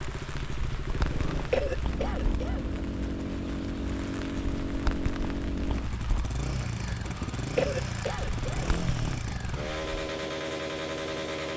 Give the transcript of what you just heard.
(no speech)